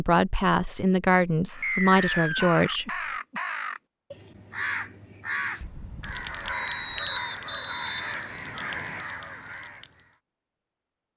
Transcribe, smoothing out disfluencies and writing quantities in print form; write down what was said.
broad paths in the gardens reminded her of George.